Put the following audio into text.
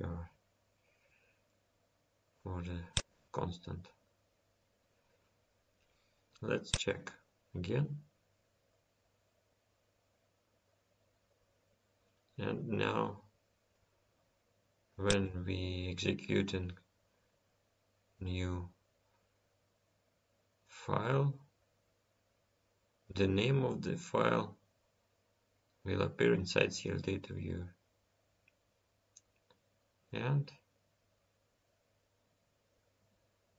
order constant. Let's check again. And now when we execute a new file, the name of the file will appear inside CL Data Viewer. And